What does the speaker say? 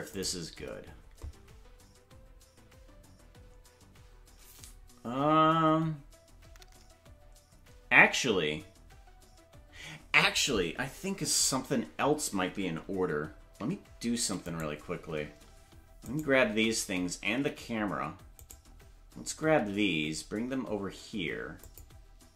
if this is good. Actually, I think something else might be in order. Let me do something really quickly. Let me grab these things and the camera. Let's grab these, bring them over here.